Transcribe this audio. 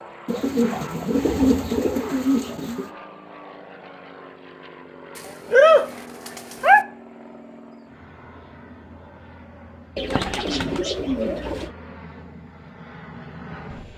(no speech)